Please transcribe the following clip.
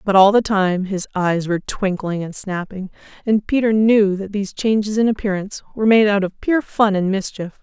But all the time his eyes were twinkling and snapping, and Peter knew that these changes in appearance were made out of pure fun and mischief.